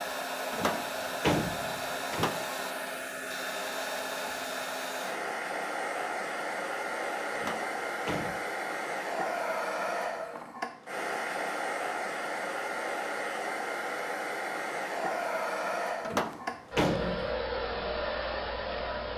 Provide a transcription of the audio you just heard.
(no speech)